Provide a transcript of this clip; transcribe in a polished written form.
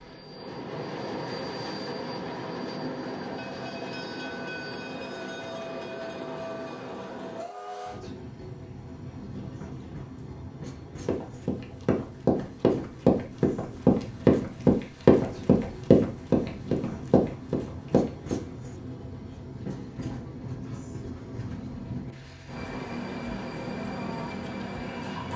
(no speech)